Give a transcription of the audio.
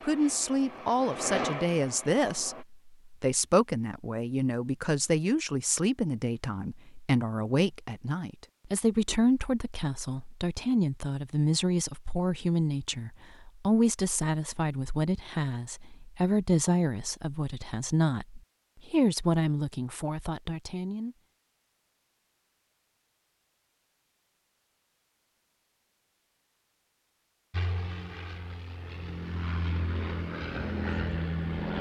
couldn't sleep all of such a day as this. They spoke in that way, you know, because they usually sleep in the daytime and are awake at night. As they returned toward the castle, D'Artagnan thought of the miseries of poor human nature, always dissatisfied with what it has, ever desirous of what it has not. "Here's what I'm looking for," thought D'Artagnan.